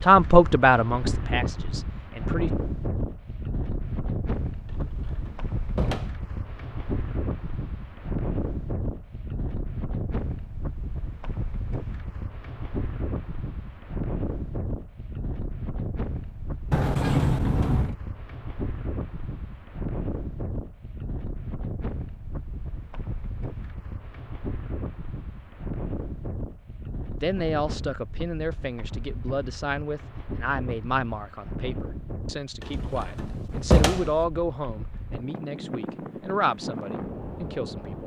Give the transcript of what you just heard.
Tom poked about amongst the passages, and pretty... Then they all stuck a pin in their fingers to get blood to sign with, and I made my mark on the paper. Sense to keep quiet, and said we would all go home and meet next week and rob somebody and kill some people.